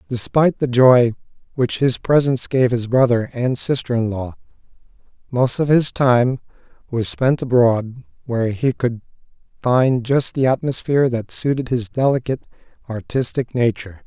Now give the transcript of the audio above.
Despite the joy which his presence gave his brother and sister-in-law, most of his time was spent abroad, where he could find just the atmosphere that suited his delicate, artistic nature.